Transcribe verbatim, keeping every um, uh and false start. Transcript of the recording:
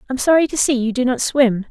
I'm sorry to see you do not swim.